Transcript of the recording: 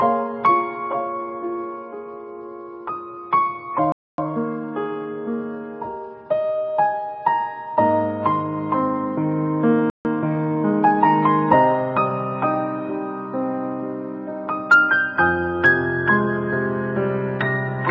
(no speech)